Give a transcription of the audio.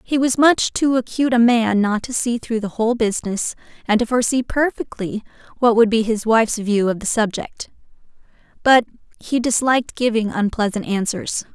He was much too acute a man not to see through the whole business and to foresee perfectly what would be his wife's view of the subject. But he disliked giving unpleasant answers.